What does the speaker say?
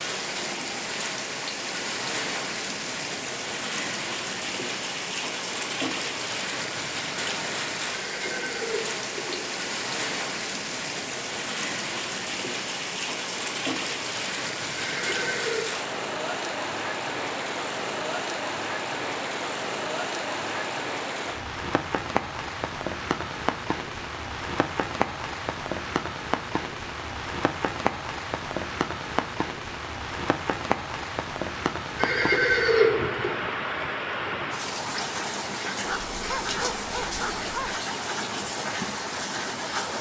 (no speech)